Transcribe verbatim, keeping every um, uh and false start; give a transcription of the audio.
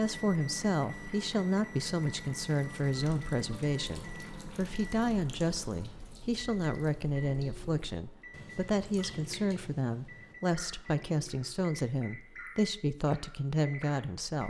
As for himself, he shall not be so much concerned for his own preservation. For if he die unjustly, he shall not reckon it any affliction, but that he is concerned for them, lest, by casting stones at him, they should be thought to condemn God himself.